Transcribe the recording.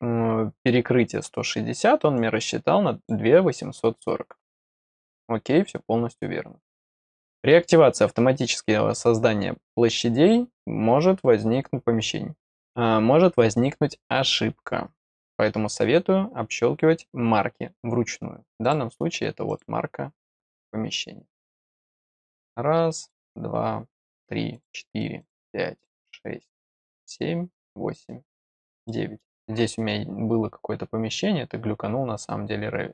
перекрытие 160 он мне рассчитал на 2840. Окей, все полностью верно. При активации автоматического создания площадей может возникнуть помещение. Может возникнуть ошибка. Поэтому советую общелкивать марки вручную. В данном случае это вот марка помещения. 1, 2, 3, 4, 5, 6, 7, 8, 9. Здесь у меня было какое-то помещение, это глюканул на самом деле Revit.